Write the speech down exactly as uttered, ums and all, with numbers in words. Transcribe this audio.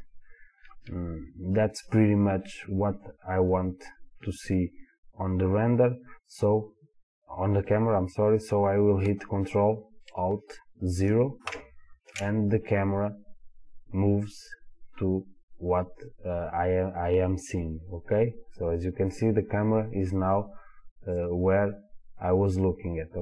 Mm, that's pretty much what I want to see on the render, so on the camera, I'm sorry. So I will hit Control Alt zero and the camera moves to what uh, I, am, I am seeing. Okay, so as you can see, the camera is now uh, where I was looking at.